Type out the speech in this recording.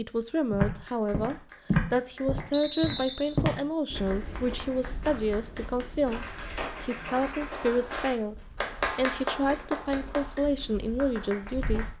It was rumored, however, that he was tortured by painful emotions which he was studious to conceal. His health and spirits failed, and he tried to find consolation in religious duties.